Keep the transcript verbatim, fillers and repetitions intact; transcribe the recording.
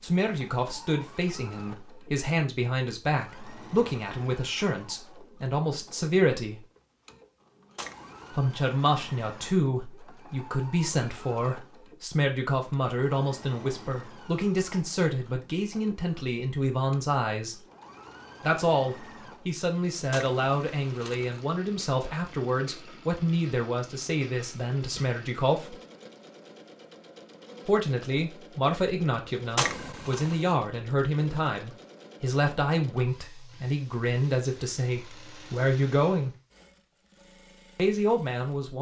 Smerdyakov stood facing him, his hands behind his back, looking at him with assurance and almost severity. From Chermashnya, too, you could be sent for, Smerdyakov muttered almost in a whisper, looking disconcerted but gazing intently into Ivan's eyes. That's all, he suddenly said aloud angrily, and wondered himself afterwards what need there was to say this then to Smerdyakov. Fortunately, Marfa Ignatyevna was in the yard and heard him in time. His left eye winked, and he grinned as if to say, "Where are you going?" The lazy old man was